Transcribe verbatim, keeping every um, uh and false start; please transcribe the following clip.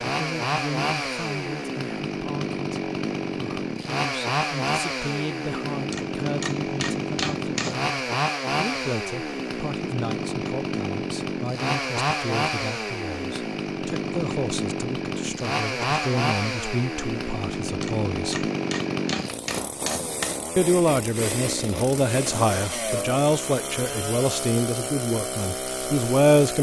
disappeared behind the curtain into the afternoon. A week later, a party of knights in court gallants, riding across the fields without the walls, took their horses to look at the struggle that was going on between two parties of boys. They do a larger business and hold their heads higher, but Giles Fletcher is well esteemed as a good workman, whose wares can